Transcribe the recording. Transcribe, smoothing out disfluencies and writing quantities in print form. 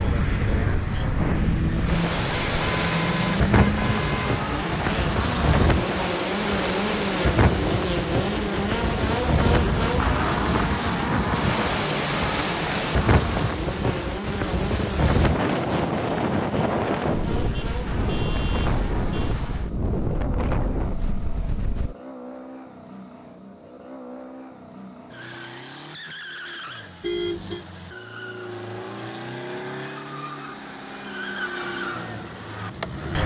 (no speech)